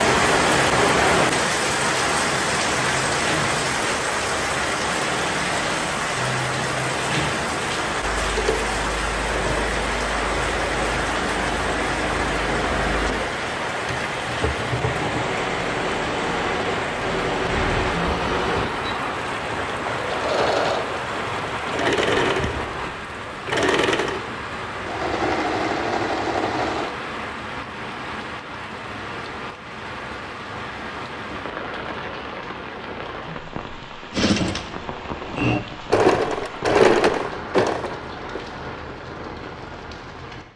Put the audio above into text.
(no speech)